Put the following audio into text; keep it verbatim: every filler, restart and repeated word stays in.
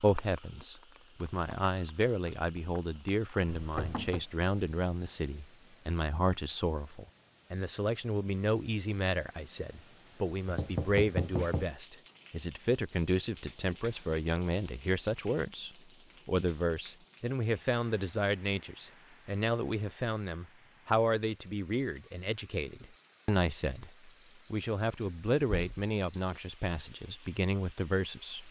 Oh heavens! With my eyes verily I behold a dear friend of mine chased round and round the city, and my heart is sorrowful. And the selection will be no easy matter, I said, but we must be brave and do our best. Is it fit or conducive to temperance for a young man to hear such words? Or the verse, then we have found the desired natures, and now that we have found them, how are they to be reared and educated? And I said, we shall have to obliterate many obnoxious passages, beginning with the verses.